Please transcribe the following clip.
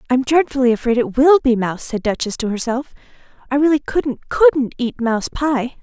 "I'm dreadfully afraid it will be mouse," said Duchess to herself. "I really couldn't eat mouse pie."